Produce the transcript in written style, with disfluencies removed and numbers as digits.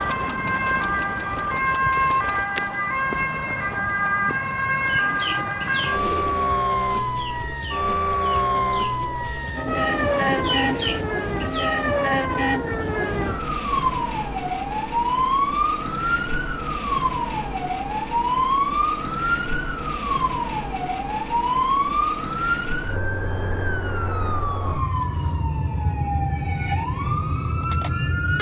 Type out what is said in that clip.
(no speech)